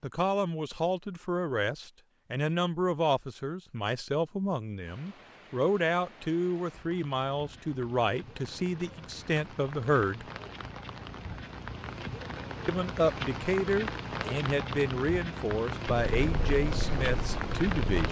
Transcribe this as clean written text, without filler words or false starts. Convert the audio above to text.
The column was halted for a rest, and a number of officers, myself among them, rode out 2 or 3 miles to the right to see the extent of the herd. Given up Decatur and had been reinforced by A. J. Smith's 2 divisions.